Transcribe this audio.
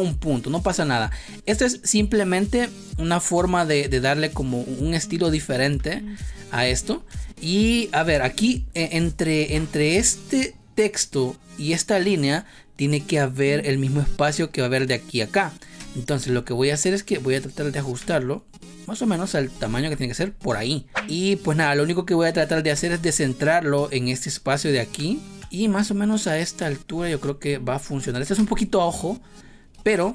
un punto, no pasa nada. Esto es simplemente una forma de darle como un estilo diferente a esto. Y a ver, aquí entre este texto y esta línea tiene que haber el mismo espacio que va a haber de aquí a acá. Entonces lo que voy a hacer es que voy a tratar de ajustarlo más o menos al tamaño que tiene que ser por ahí. Y pues nada, lo único que voy a tratar de hacer es de centrarlo en este espacio de aquí. Y más o menos a esta altura yo creo que va a funcionar. Este es un poquito a ojo, pero